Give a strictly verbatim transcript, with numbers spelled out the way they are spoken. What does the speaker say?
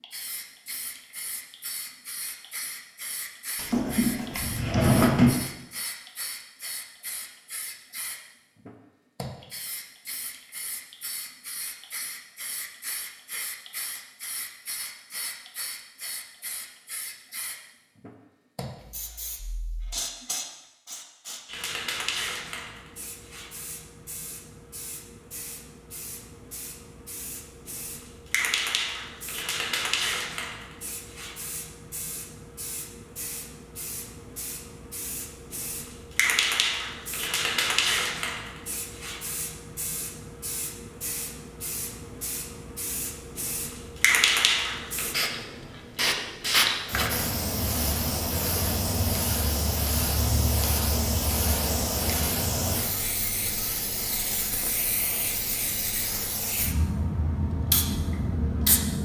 (no speech)